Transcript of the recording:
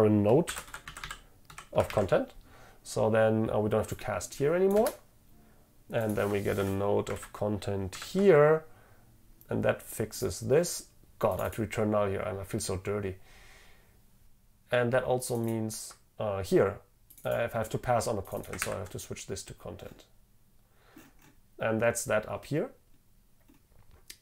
a node of content. So then we don't have to cast here anymore. And then we get a node of content here. And that fixes this. God, I have to return now here, and I feel so dirty. And that also means here, I have to pass on the content, so I have to switch this to content. And that's that up here.